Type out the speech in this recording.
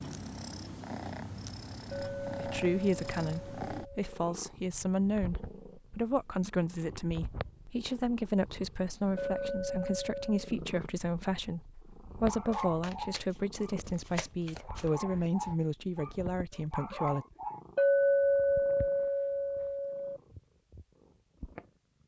True, he is a canon. If false, he is some unknown. But of what consequence is it to me? Each of them given up to his personal reflections and constructing his future after his own fashion, was above all anxious to abridge the distance by speed. There was a remains of military regularity and punctuality.